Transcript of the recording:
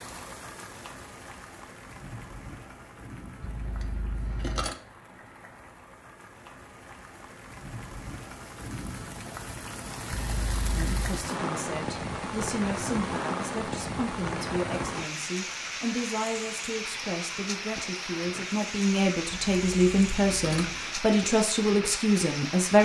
Costigan said, "The Signor Sinha has left his compliments to Your Excellency and desires us to express the regret he feels at not being able to take his leave in person, but he trusts you will excuse him, as very